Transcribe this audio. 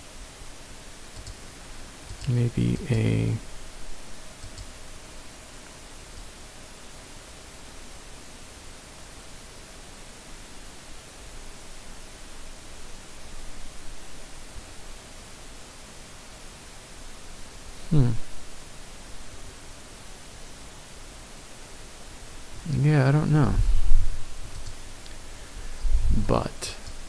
maybe a yeah, I don't know. But